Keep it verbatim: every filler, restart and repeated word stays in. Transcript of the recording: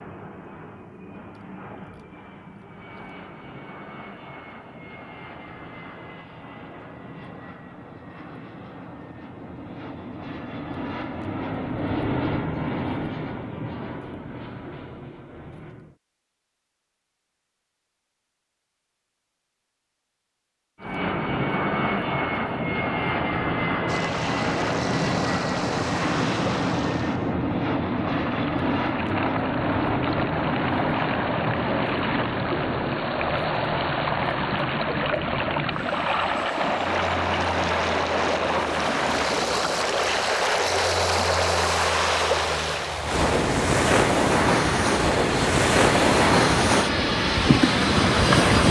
(no speech)